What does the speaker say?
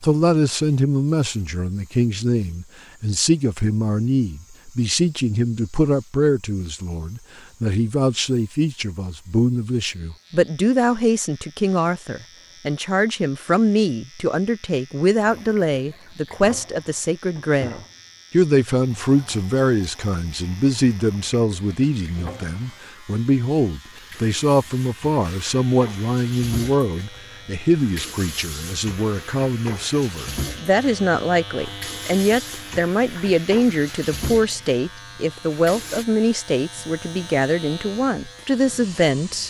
So let us send him a messenger in the king's name, and seek of him our need, beseeching him to put up prayer to his lord, that he vouchsafe each of us boon of issue. But do thou hasten to King Arthur, and charge him from me to undertake without delay the quest of the sacred Grail. Here they found fruits of various kinds, and busied themselves with eating of them, when behold, they saw from afar, somewhat lying in the road, a hideous creature, as it were a column of silver. That is not likely, and yet there might be a danger to the poor state if the wealth of many states were to be gathered into one. After this event,